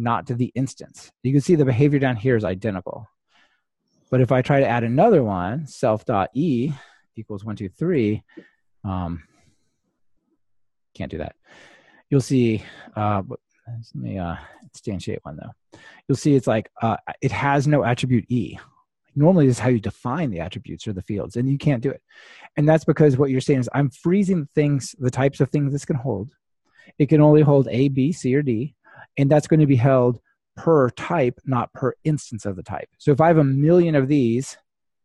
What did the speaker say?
not to the instance. You can see the behavior down here is identical. But if I try to add another one, self.e equals 1, 2, 3, can't do that. You'll see, let me instantiate one though. You'll see it's like, it has no attribute E. Normally this is how you define the attributes or the fields, and you can't do it. And that's because what you're saying is I'm freezing things, the types of things this can hold. It can only hold A, B, C, or D, and that's going to be held per type, not per instance of the type. So if I have a million of these,